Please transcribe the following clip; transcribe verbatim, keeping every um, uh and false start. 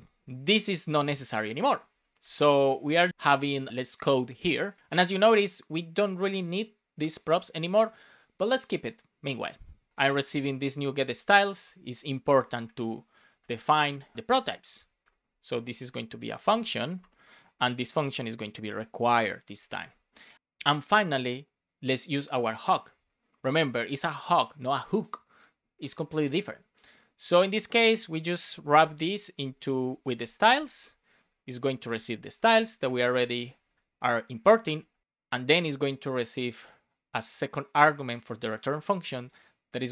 this is not necessary anymore. So we are having less code here. And as you notice, we don't really need these props anymore, but let's keep it meanwhile. I'm receiving this new get styles. It's important to define the prototypes. So this is going to be a function, and this function is going to be required this time. And finally, let's use our hook. Remember, it's a hook, not a hook. It's completely different. So in this case, we just wrap this into with the styles. It's going to receive the styles that we already are importing, and then it's going to receive a second argument for the return function that is